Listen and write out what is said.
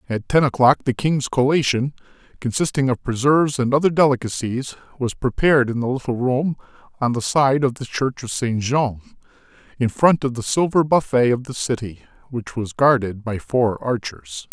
At 10 o'clock, the king's collation, consisting of preserves and other delicacies, was prepared in the little room on the side of the church of St. Jean, in front of the silver buffet of the city, which was guarded by 4 archers.